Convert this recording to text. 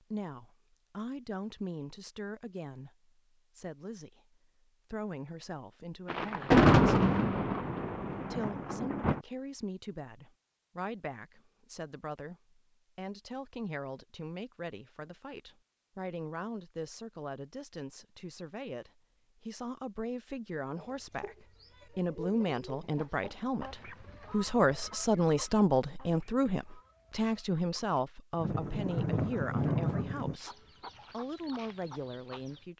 "Now, I don't mean to stir again," said Lizzie, throwing herself into a carriage "till somebody carries me to bed." "Ride back," said the brother, "and tell King Harold to make ready for the fight." Riding round this circle at a distance to survey it, he saw a brave figure on horseback, in a blue mantle and a bright helmet, whose horse suddenly stumbled and threw him. Tax to himself of a penny a year on every house, a little more regularly in future.